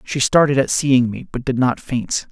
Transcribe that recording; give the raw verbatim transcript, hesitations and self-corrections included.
She started at seeing me, but did not faint.